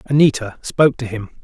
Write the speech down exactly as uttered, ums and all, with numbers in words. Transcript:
Anita spoke to him.